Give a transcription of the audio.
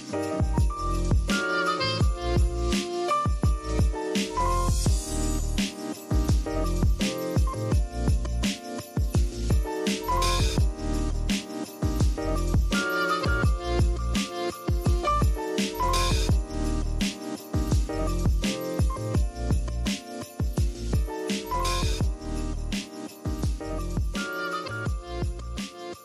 (no speech)